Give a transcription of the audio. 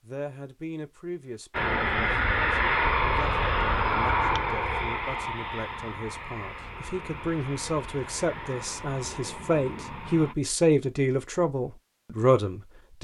There had been a previous pair of references, and that had died a natural death through utter neglect on his part. If he could bring himself to accept this as his fate, he would be saved a deal of trouble. Rodham